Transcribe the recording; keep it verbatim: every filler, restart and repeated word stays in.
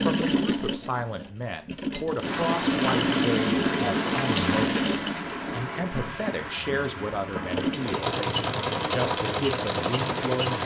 from the group of silent men poured a frost-white wave of animation. An empathetic shares what other men feel. Just the hiss of wind-blown